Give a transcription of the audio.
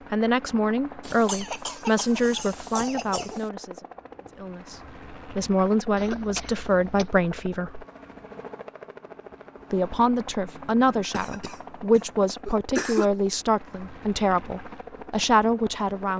And the next morning, early, messengers were flying about with notices of his illness. Miss Moreland's wedding was deferred by brain fever. Upon the turf, another shadow, which was particularly startling and terrible, a shadow which had around